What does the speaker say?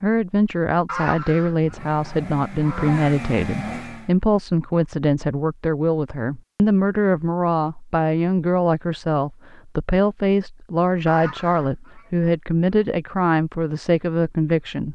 Her adventure outside Déroulède's house had not been premeditated. Impulse and coincidence had worked their will with her. In the murder of Marat by a young girl like herself, the pale-faced, large-eyed Charlotte, who had committed a crime for the sake of a conviction,